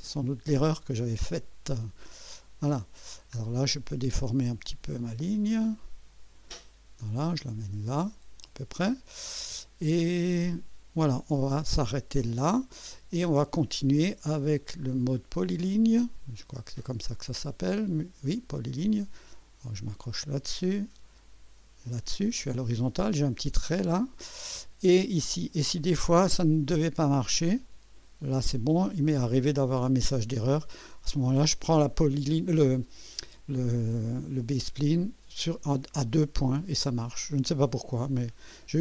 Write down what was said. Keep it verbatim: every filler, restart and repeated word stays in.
sans doute l'erreur que j'avais faite. Voilà. Alors là, je peux déformer un petit peu ma ligne. Voilà, je l'amène là, à peu près. Et voilà, on va s'arrêter là. Et on va continuer avec le mode polyligne. Je crois que c'est comme ça que ça s'appelle. Oui, polyligne. Alors, je m'accroche là-dessus. Là-dessus, je suis à l'horizontale, j'ai un petit trait là. Et ici, et si des fois ça ne devait pas marcher, là c'est bon, il m'est arrivé d'avoir un message d'erreur. À ce moment-là, je prends la polyligne, le, le, le B-spline sur, à, à deux points et ça marche. Je ne sais pas pourquoi, mais je